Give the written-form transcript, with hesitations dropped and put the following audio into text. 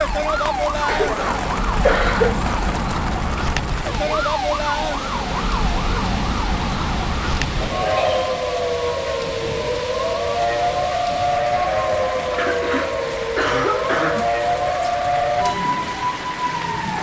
Esto no va a volar. Esto no va a volar.